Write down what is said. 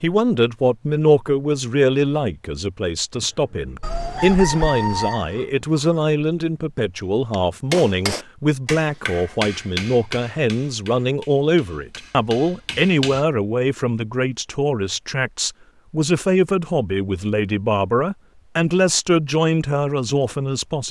He wondered what Minorca was really like as a place to stop in. In his mind's eye, it was an island in perpetual half-mourning, with black or white Minorca hens running all over it. Travel, anywhere away from the great tourist tracts, was a favoured hobby with Lady Barbara, and Leicester joined her as often as possible.